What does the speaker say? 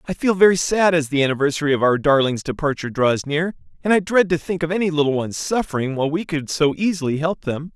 I feel very sad as the anniversary of our darling's departure draws near, and I dread to think of any little ones suffering while we could so easily help them.